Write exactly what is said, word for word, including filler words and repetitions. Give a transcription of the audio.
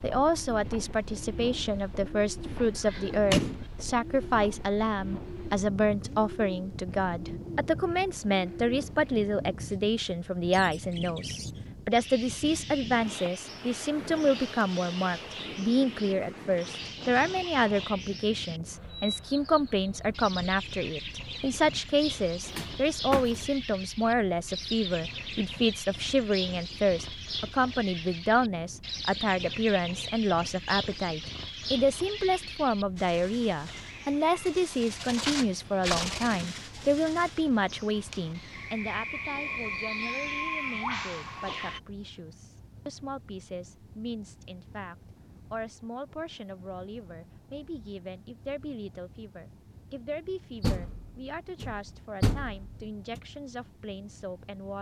They also, at this participation of the first fruits of the earth, sacrifice a lamb as a burnt offering to God. At the commencement, there is but little exudation from the eyes and nose, but as the disease advances, this symptom will become more marked, being clear at first. There are many other complications, and skin complaints are common after it. In such cases, there is always symptoms more or less of fever, with fits of shivering and thirst, accompanied with dullness, a tired appearance, and loss of appetite. In the simplest form of diarrhea, unless the disease continues for a long time, there will not be much wasting, and the appetite will generally remain good but capricious. Small pieces, minced in fact, or a small portion of raw liver may be given if there be little fever. If there be fever, we are to trust for a time to injections of plain soap and water.